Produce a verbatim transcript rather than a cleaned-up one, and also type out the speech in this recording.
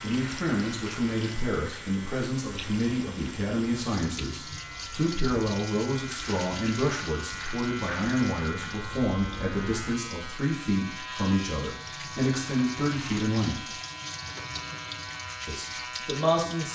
The experiments which were made at Paris in the presence of a committee of the Academy of Sciences. Two parallel rows of straw and brushwood supported by iron wires were formed at the distance of three feet from each other and extended thirty feet in length. The Marsden